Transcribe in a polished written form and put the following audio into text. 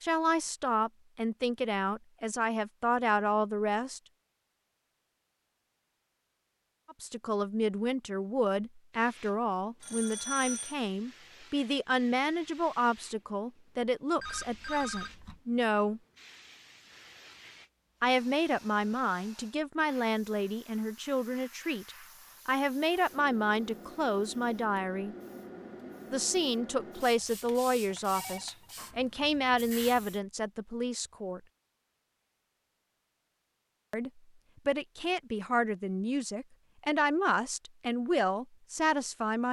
Shall I stop and think it out as I have thought out all the rest? The obstacle of midwinter would, after all, when the time came, be the unmanageable obstacle that it looks at present. No. I have made up my mind to give my landlady and her children a treat. I have made up my mind to close my diary. The scene took place at the lawyer's office and came out in the evidence at the police court. But it can't be harder than music, and I must and will satisfy my